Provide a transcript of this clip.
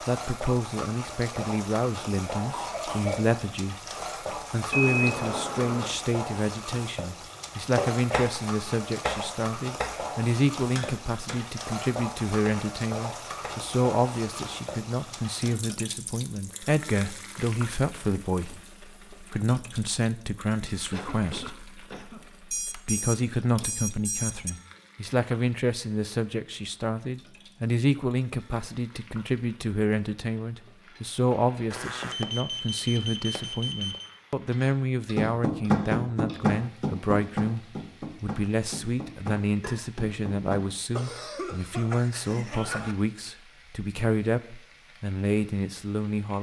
That proposal unexpectedly roused Linton from his lethargy and threw him into a strange state of agitation. His lack of interest in the subject she started, and his equal incapacity to contribute to her entertainment, was so obvious that she could not conceal her disappointment. Edgar, though he felt for the boy, could not consent to grant his request, because he could not accompany Catherine. His lack of interest in the subject she started, and his equal incapacity to contribute to her entertainment, was so obvious that she could not conceal her disappointment. But the memory of the hour came down that Glen, the bridegroom, would be less sweet than the anticipation that I was soon, in a few months or possibly weeks, to be carried up and laid in its lonely hollow.